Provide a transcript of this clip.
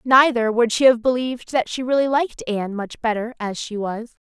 Neither would she have believed that she really liked Anne much better as she was.